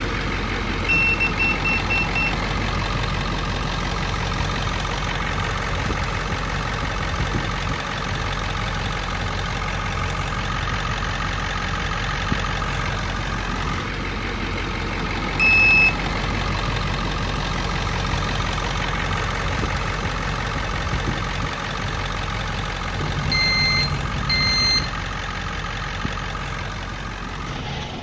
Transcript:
(no speech)